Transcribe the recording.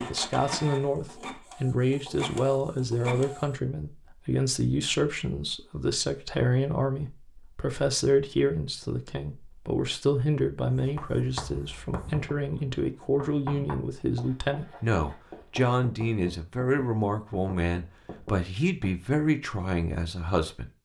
The Scots in the north, enraged as well as their other countrymen against the usurpations of the sectarian army, professed their adherence to the king, but were still hindered by many prejudices from entering into a cordial union with his lieutenant. No, John Dean is a very remarkable man, but he'd be very trying as a husband.